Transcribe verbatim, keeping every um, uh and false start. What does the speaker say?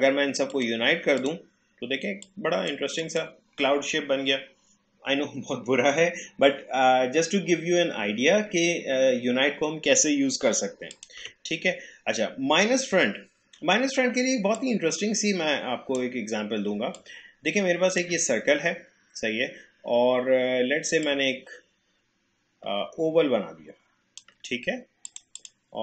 अगर मैं इन सबको यूनाइट कर दूं तो देखें बड़ा इंटरेस्टिंग सा क्लाउड शेप बन गया। आई नो बहुत बुरा है, but just to give you an idea कि यूनाइट uh, को हम कैसे यूज़ कर सकते हैं। ठीक है, अच्छा माइनस फ्रंट माइनस फ्रंट के लिए बहुत ही इंटरेस्टिंग सी मैं आपको एक एग्जांपल दूंगा। देखिए मेरे पास एक ये सर्कल है, सही है, और लेट्स से मैंने एक ओवल uh, बना दिया, ठीक है,